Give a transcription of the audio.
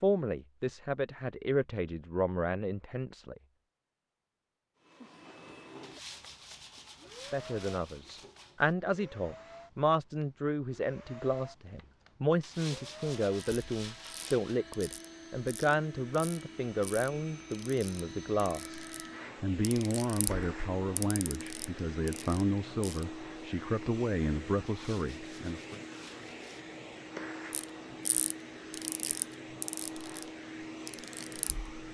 Formerly, this habit had irritated Romran intensely. Better than others. And as he talked, Marston drew his empty glass to him, moistened his finger with a little spilt liquid, and began to run the finger round the rim of the glass. And being alarmed by their power of language, because they had found no silver, she crept away in a breathless hurry, and